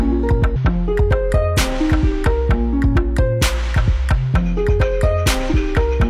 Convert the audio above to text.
(no speech)